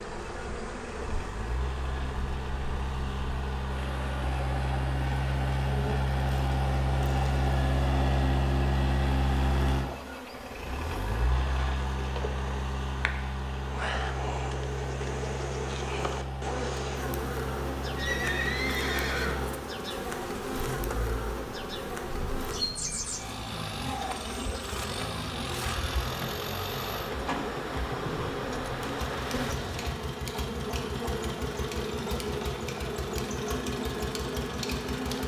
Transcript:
(no speech)